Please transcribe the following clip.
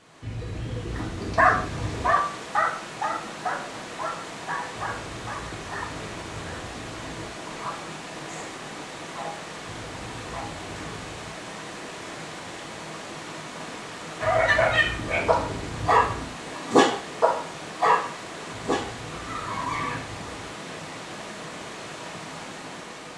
(no speech)